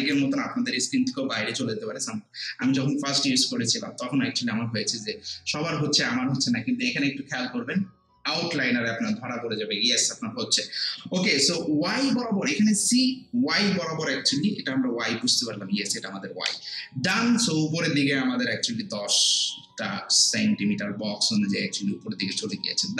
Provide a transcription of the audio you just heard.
এর মতন আপনাদের স্ক্রিন থেকেও বাইরে চলে যেতে পারে। আমি যখন ফার্স্ট ইউজ করেছিলাম তখন অ্যাকচুয়ালি আমার হয়েছে যে সবার হচ্ছে আমার হচ্ছে না, কিন্তু এখানে একটু খেয়াল করবেন আউটলাইনারে আপনার ধরা পড়ে যাবে ইয়েস আপনার হচ্ছে। ওকে, সো ওয়াই বরাবর এখানে সি ওয়াই বরাবর অ্যাকচুয়ালি এটা আমরা ওয়াই বুঝতে পারলাম, ইয়েস এটা আমাদের ওয়াই ডান। সো উপরের দিকে আমাদের অ্যাকচুয়ালি 10টা সেন্টিমিটার বক্স অনুযায়ী অ্যাকচুয়ালি উপরের দিকে চলে গিয়েছে।